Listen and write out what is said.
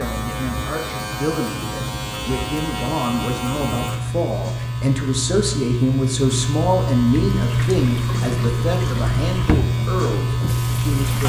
an arch villain here, with him gone was now about to fall, and to associate him with so small and mean a thing as the theft of a handful of pearls seems to